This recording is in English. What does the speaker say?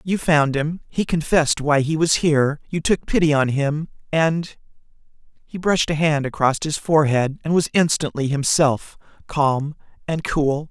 You found him, he confessed why he was here, you took pity on him, and—" He brushed a hand across his forehead and was instantly himself, calm and cool.